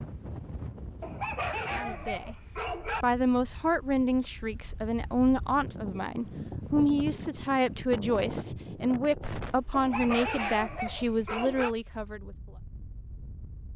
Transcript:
And they, by the most heart-rending shrieks of an own aunt of mine, whom he used to tie up to a joist and whip upon her naked back till she was literally covered with blood.